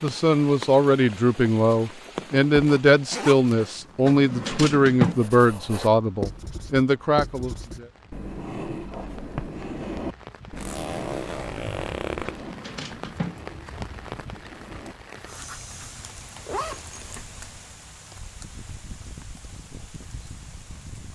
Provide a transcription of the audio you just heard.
The sun was already drooping low, and in the dead stillness, only the twittering of the birds was audible, and the crackle of the dead.